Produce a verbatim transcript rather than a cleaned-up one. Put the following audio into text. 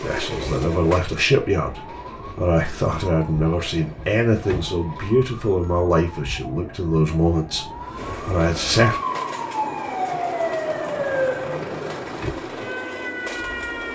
vessels that ever left a shipyard, or I thought I had never seen anything so beautiful in my life as she looked in those moments, or I had certainly